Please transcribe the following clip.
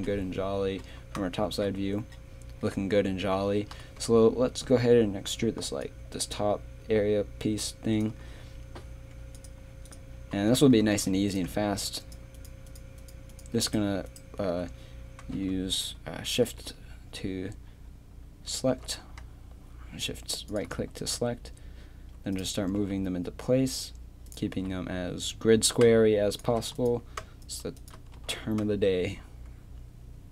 good and jolly from our top side view, looking good and jolly. So let's go ahead and extrude this, like this top area piece thing, and this will be nice and easy and fast. Just gonna use shift to select, shift right click to select, then just start moving them into place, keeping them as grid squarey as possible. It's the term of the day.